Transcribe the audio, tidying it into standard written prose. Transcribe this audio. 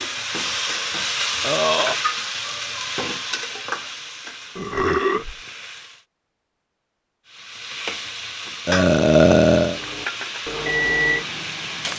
(no speech)